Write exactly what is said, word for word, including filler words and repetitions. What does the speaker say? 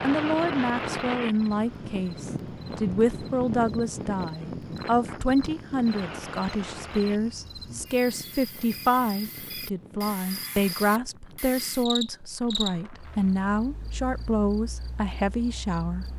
And the Lord Maxwell in like case did with Earl Douglas die. Of twenty hundred Scottish spears, scarce fifty-five did fly. They grasped their swords so bright, and now sharp blows a heavy shower.